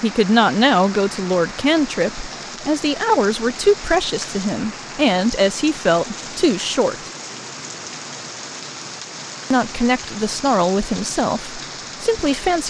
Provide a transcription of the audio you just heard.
He could not now go to Lord Cantrip, as the hours were too precious to him, and, as he felt, too short. Not connect the snarl with himself, simply fancy